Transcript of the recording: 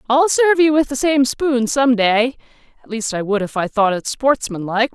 I'll serve you with the same spoon someday. At least I would if I thought it sportsmanlike.